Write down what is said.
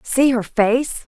See her face?